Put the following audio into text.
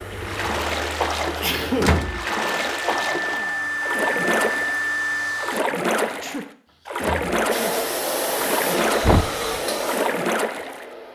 (no speech)